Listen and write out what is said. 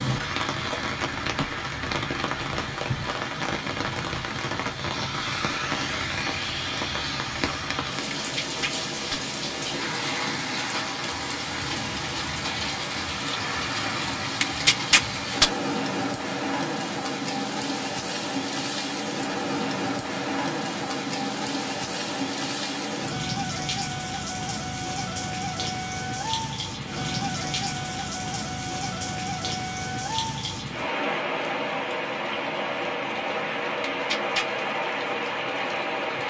(no speech)